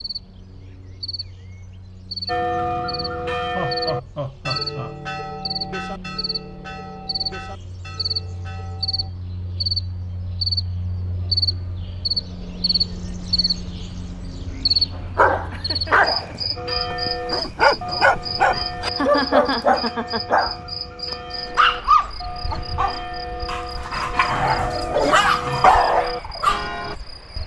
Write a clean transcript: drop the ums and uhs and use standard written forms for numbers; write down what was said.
(no speech)